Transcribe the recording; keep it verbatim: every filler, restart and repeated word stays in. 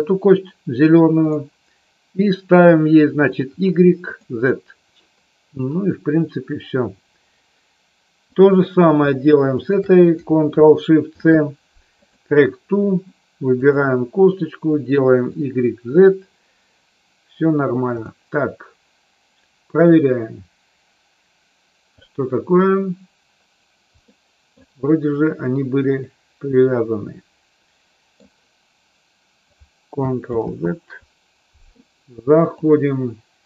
эту кость зеленую и ставим ей, значит, Y, Z. Ну и в принципе все. То же самое делаем с этой. контрол-шифт-C. Track два. Выбираем косточку. Делаем Y, Z. Все нормально. Так. Проверяем. Что такое? Вроде же они были привязаны. контрол-Z. Заходим